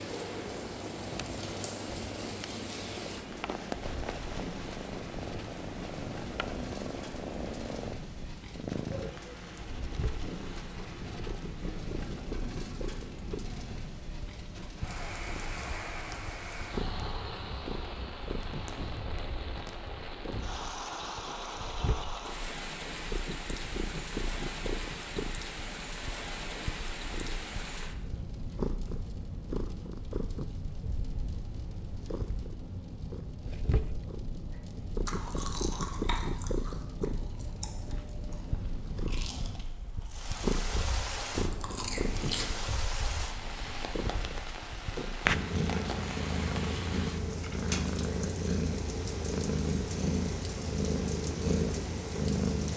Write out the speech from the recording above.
(no speech)